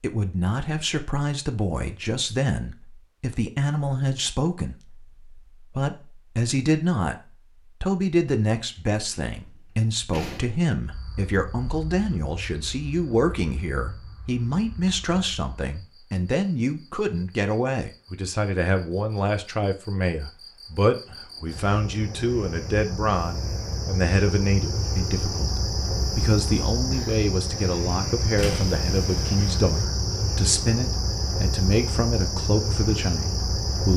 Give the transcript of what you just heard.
It would not have surprised the boy just then if the animal had spoken. But as he did not, Toby did the next best thing and spoke to him. If your Uncle Daniel should see you working here, he might mistrust something, and then you couldn't get away. We decided to have one last try for Maya, but we found you two and a dead Bron, and the head of a native would be difficult, because the only way was to get a lock of hair from the head of a king's daughter, to spin it, and to make from it a cloak for the giant, who